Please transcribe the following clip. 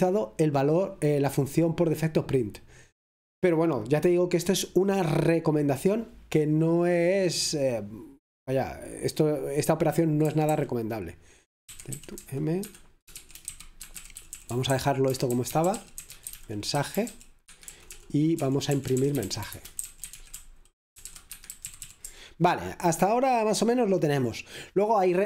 el valor, la función por defecto print. Pero bueno, ya te digo que esto es una recomendación que no es... vaya, esta operación no es nada recomendable. Vamos a dejarlo esto como estaba. Mensaje. Y vamos a imprimir mensaje. Vale, hasta ahora más o menos lo tenemos. Luego hay